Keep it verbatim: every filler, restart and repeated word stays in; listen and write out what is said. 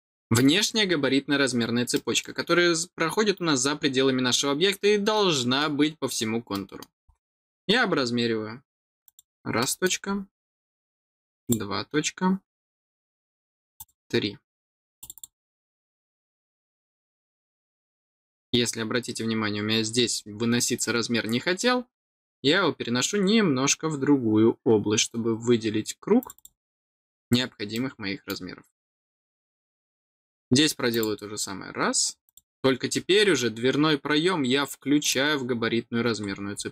Внешняя габаритно-размерная цепочка, которая проходит у нас за пределами нашего объекта и должна быть по всему контуру. Я образмериваю. Раз точка. Два точка. Три. Если обратите внимание, у меня здесь выноситься размер не хотел. Я его переношу немножко в другую область, чтобы выделить круг необходимых моих размеров. Здесь проделаю то же самое. Раз. Только теперь уже дверной проем я включаю в габаритную размерную цепочку.